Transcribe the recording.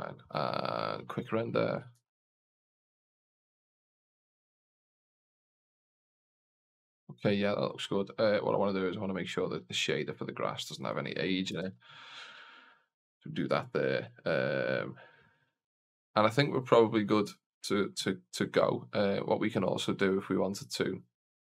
Quick render. Okay, yeah, that looks good. What I want to do is I want to make sure that the shader for the grass doesn't have any age in it. So do that there. And I think we're probably good to go. What we can also do if we wanted to